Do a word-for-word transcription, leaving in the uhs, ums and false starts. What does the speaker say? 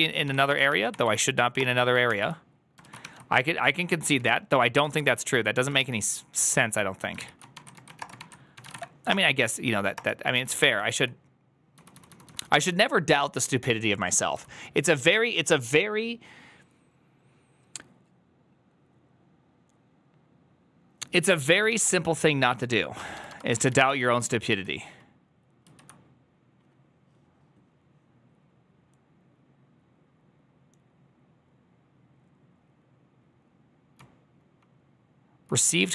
in, in another area, though I should not be in another area. I can, I can concede that, though I don't think that's true. That doesn't make any sense, I don't think. I mean, I guess, you know, that, that I mean, it's fair. I should I should never doubt the stupidity of myself. It's a very, it's a very, it's a very simple thing not to do, is to doubt your own stupidity. Received